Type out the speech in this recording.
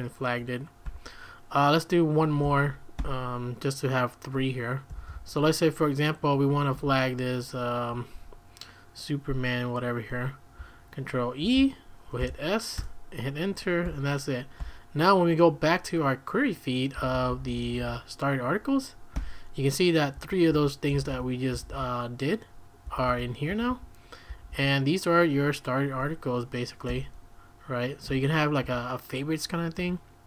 and flagged it. Let's do one more just to have 3 here. So let's say, for example, we want to flag this Superman whatever here. Control E, we'll hit S and hit enter, and that's it. Now when we go back to our query feed of the started articles, you can see that 3 of those things that we just did are in here now, and these are your started articles basically, right? So you can have like a favorites kind of thing.